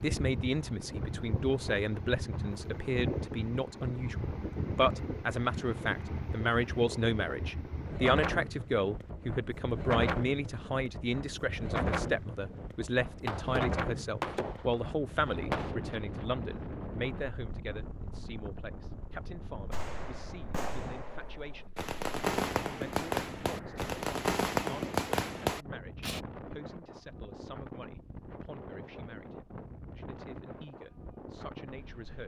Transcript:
This made the intimacy between D'Orsay and the Blessingtons appear to be not unusual. But, as a matter of fact, the marriage was no marriage. The unattractive girl, who had become a bride merely to hide the indiscretions of her stepmother, was left entirely to herself, while the whole family, returning to London, made their home together in Seymour Place. Captain Farmer was seized with an infatuation marriage, proposing to settle a sum of money upon her if she married him. Imaginative and eager, such a nature as hers